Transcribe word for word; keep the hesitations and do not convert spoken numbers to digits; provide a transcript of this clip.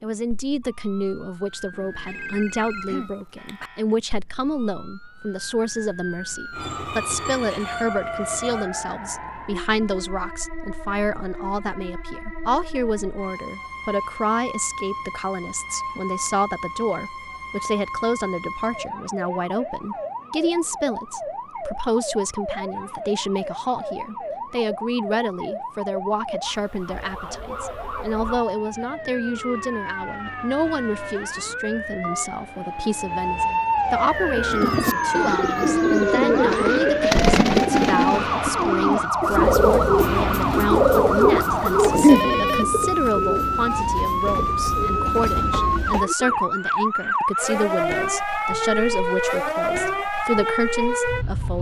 It was indeed the canoe of which the rope had undoubtedly broken, and which had come alone from the sources of the Mercy. Let Spilett and Herbert conceal themselves behind those rocks and fire on all that may appear. All here was in order, but a cry escaped the colonists when they saw that the door, which they had closed on their departure, was now wide open. Gideon Spilett proposed to his companions that they should make a halt here. They agreed readily, for their walk had sharpened their appetites, and although it was not their usual dinner hour, no one refused to strengthen himself with a piece of venison. The operation lasted two hours, and then not only the piece, its valve, its springs, its brasswork, and the ground with a net that necessitated a considerable quantity of ropes and cordage, and the circle and the anchor could see the windows, the shutters of which were closed, through the curtains of foliage.